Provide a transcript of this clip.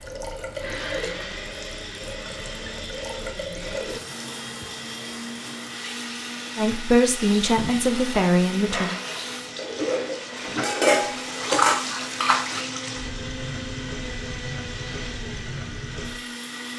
Frank burst the enchantments of the fairy and returned.